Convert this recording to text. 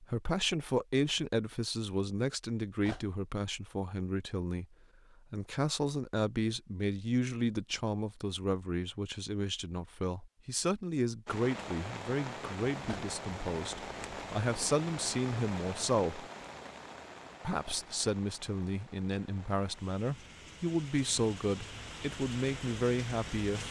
Her passion for ancient edifices was next in degree to her passion for Henry Tilney, and castles and abbeys made usually the charm of those reveries which his image did not fill. He certainly is greatly, very greatly discomposed. I have seldom seen him more so. Perhaps, said Miss Tilney in an embarrassed manner, you would be so good. It would make me very happy if,